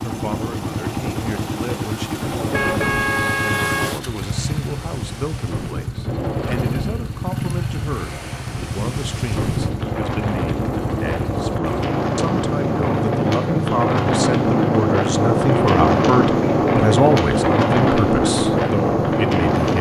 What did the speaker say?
Her father and mother came here to live when she was born. There was a single house built in the place, and it is out of compliment to her that one of the streams has been named Daddy's Brook. Some time ago that the loving Father has sent them orders nothing for our hurt, but has always a loving purpose, though it may be